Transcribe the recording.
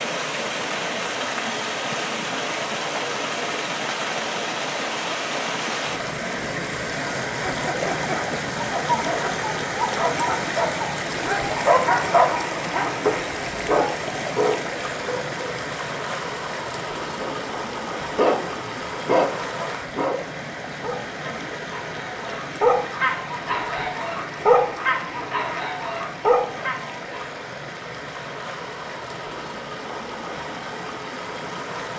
(no speech)